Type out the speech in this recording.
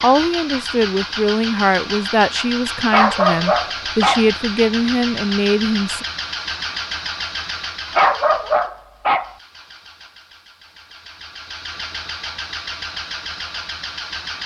All he understood with thrilling heart was that she was kind to him, that she had forgiven him and made him